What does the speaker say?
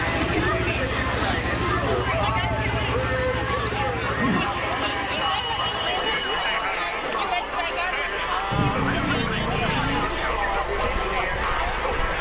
(no speech)